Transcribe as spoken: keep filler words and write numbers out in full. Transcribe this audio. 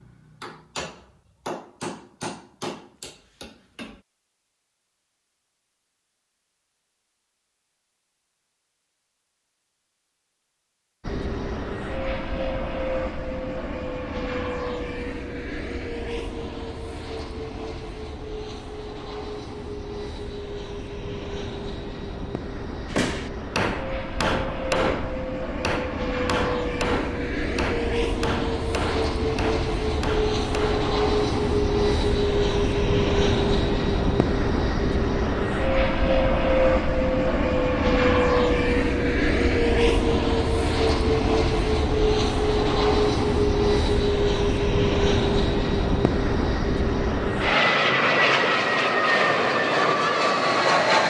(no speech)